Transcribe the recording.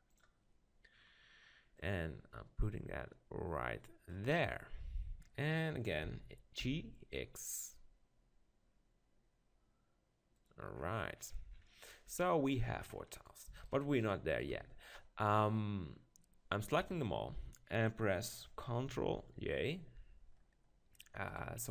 And I'm putting that right there. And again, GX. All right. So we have 4 tiles, but we're not there yet. I'm selecting them all and press Ctrl J. So